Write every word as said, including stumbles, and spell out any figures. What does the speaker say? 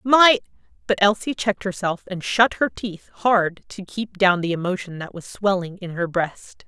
My... But Elsie checked herself and shut her teeth hard to keep down the emotion that was swelling in her breast.